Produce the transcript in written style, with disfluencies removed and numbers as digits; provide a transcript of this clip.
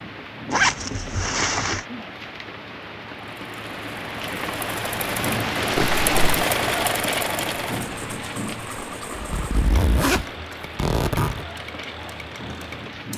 (no speech)